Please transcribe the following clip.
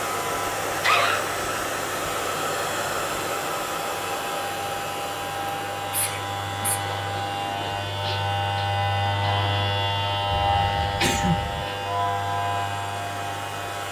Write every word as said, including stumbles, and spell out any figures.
(no speech)